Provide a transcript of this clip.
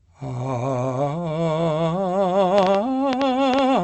(no speech)